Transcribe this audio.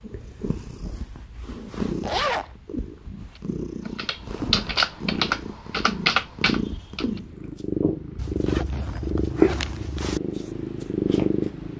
(no speech)